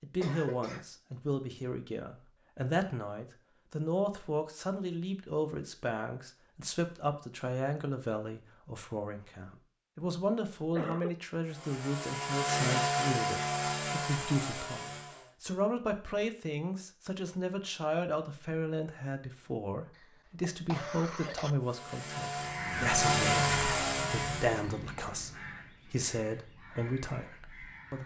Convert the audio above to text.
It'd been here once, and will be here again. And that night the North Fork suddenly leaped over its banks and swept up the triangular valley of Roaring Camp. It was wonderful how many treasures the woods and hillsides yielded. It would do for Tom. Surrounded by playthings such as never child out of fairyland had before, it is to be hoped that Tommy was content. Yes, it was. The damned little cuss, he said and retired.